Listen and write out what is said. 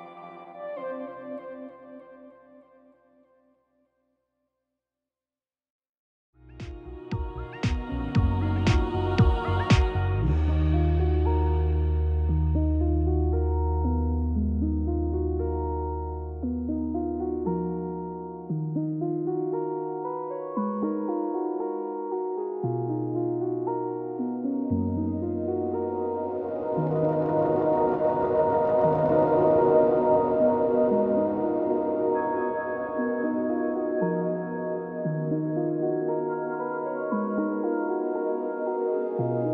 (no speech)